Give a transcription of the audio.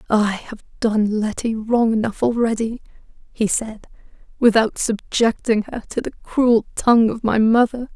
"I have done Letty wrong enough already," he said, "without subjecting her to the cruel tongue of my mother.